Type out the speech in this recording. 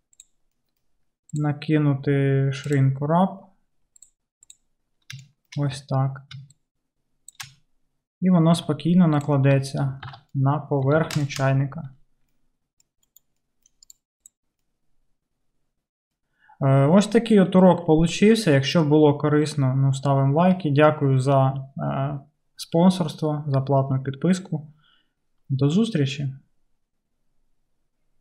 накинути shrink wrap. Ось так. І воно спокійно накладеться на поверхню чайника. Ось такий от урок получився. Якщо було корисно, ставимо лайки. Дякую за спонсорство, за платну підписку. До зустрічі!